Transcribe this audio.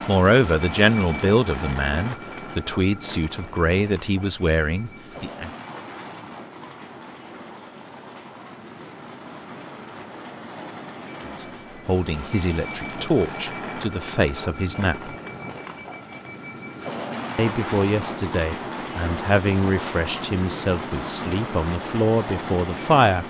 Moreover, the general build of the man, the tweed suit of grey that he was wearing, holding his electric torch to the face of his map. Day before yesterday, and having refreshed himself with sleep on the floor before the fire,